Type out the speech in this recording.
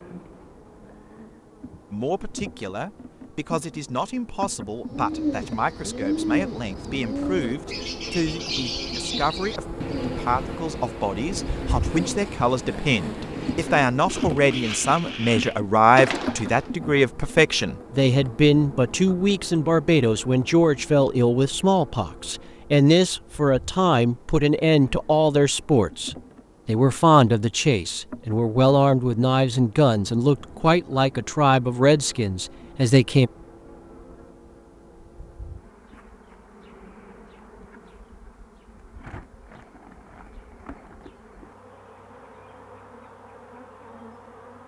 More particular, because it is not impossible but that microscopes may at length be improved to the discovery of the particles of bodies on which their colours depend, if they are not already in some measure arrived to that degree of perfection. They had been but 2 weeks in Barbados when George fell ill with smallpox, and this, for a time, put an end to all their sports. They were fond of the chase, and were well armed with knives and guns, and looked quite like a tribe of redskins as they came.